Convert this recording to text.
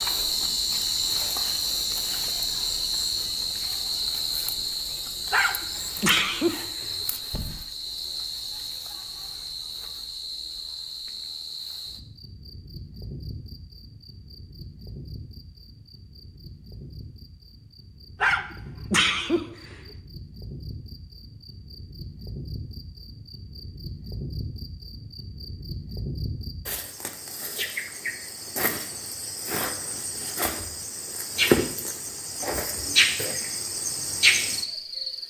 (no speech)